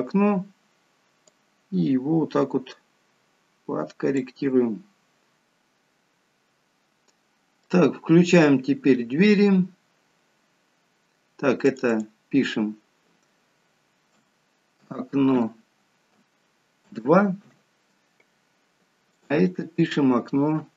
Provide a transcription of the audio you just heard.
окно и его вот так вот подкорректируем. Так, включаем теперь двери. Так, это пишем окно 2, а это пишем окно